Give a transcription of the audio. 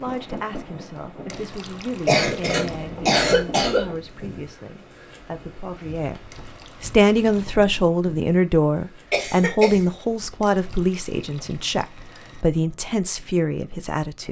Lodge to ask himself if this was really the same man he had seen 2 hours previously at the Poivriere, standing on the threshold of the inner door and holding the whole squad of police agents in check by the intense fury of his attitude.